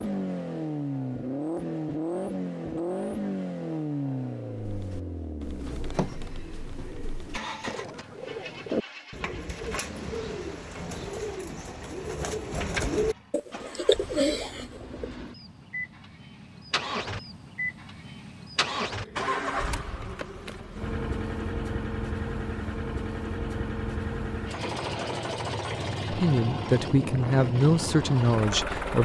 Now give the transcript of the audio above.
That we can have no certain knowledge of